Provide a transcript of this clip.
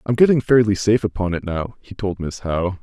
"I'm getting fairly safe upon it now," he told Miss Howe.